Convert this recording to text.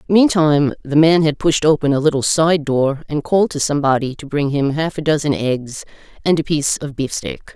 Meantime, the man had pushed open a little side door and called to somebody to bring him 6 eggs and a piece of beefsteak.